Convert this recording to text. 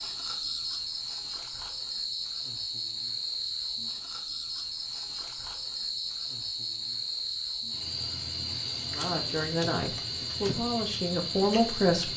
During the night. We're polishing a formal press